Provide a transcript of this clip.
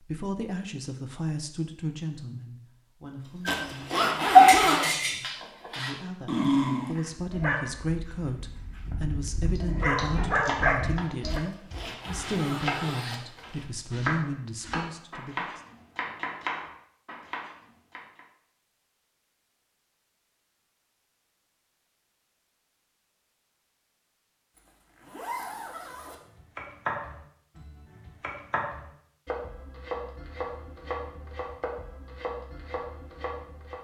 Before the ashes of the fire stood 2 gentlemen, one of whom and the other, who was buttoning his great coat, and was evidently about to depart immediately, was still overwhelmed. It was for a moment disposed to be vexed.